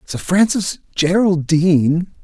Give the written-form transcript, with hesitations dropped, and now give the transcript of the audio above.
So Frances Geraldine